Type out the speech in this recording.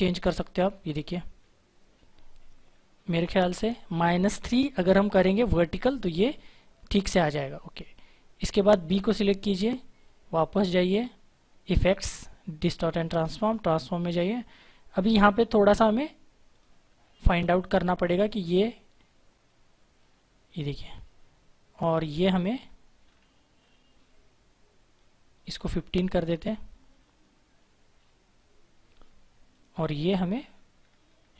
Change कर सकते हो आप। ये देखिए मेरे ख्याल से -3 अगर हम करेंगे वर्टिकल तो ये ठीक से आ जाएगा। ओके, इसके बाद बी को सिलेक्ट कीजिए, वापस जाइए इफेक्ट्स, डिस्टॉर्ट एंड ट्रांसफॉर्म में जाइए। अभी यहाँ पे थोड़ा सा हमें फाइंड आउट करना पड़ेगा कि ये देखिए, और ये हमें इसको 15 कर देते हैं और ये हमें